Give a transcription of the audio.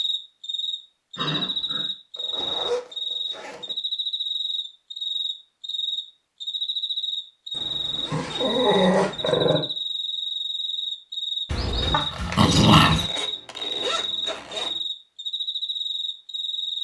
(no speech)